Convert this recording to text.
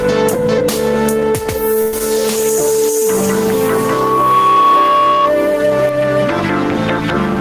(no speech)